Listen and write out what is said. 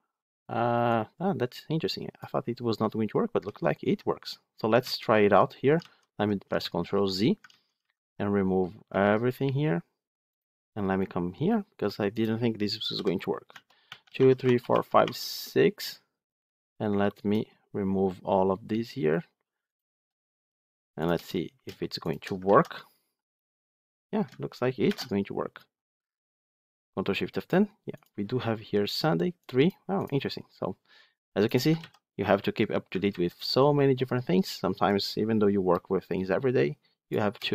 That's interesting. I thought it was not going to work, but looks like it works. So let's try it out here. Let me press Ctrl Z and remove everything here. And let me come here because I didn't think this was going to work. 2, 3, 4, 5, 6. And let me remove all of this here. And let's see if it's going to work. Yeah, looks like it's going to work. Ctrl Shift F10. Yeah, we do have here Sunday 3. Oh, interesting. So as you can see, you have to keep up to date with so many different things. Sometimes, even though you work with things every day, you have to